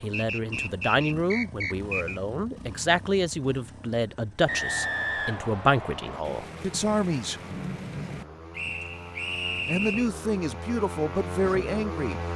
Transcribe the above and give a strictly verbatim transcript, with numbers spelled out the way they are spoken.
He led her into the dining room when we were alone, exactly as he would have led a duchess into a banqueting hall. It's armies. And the new thing is beautiful but very angry.